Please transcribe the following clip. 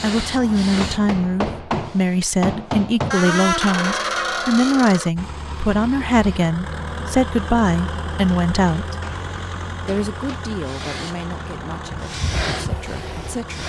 "I will tell you another time, Ruth," Mary said in equally low tones, and then rising, put on her hat again, said goodbye, and went out. "There is a good deal, but we may not get much of it, etc., etc."